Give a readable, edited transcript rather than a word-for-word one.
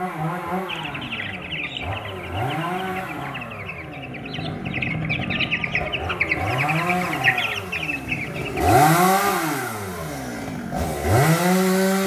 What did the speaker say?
(no speech)